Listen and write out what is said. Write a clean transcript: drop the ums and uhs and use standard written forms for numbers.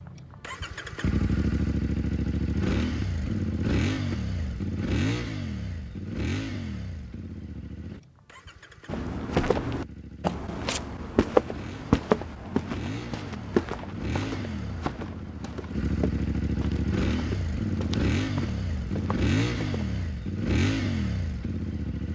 (no speech)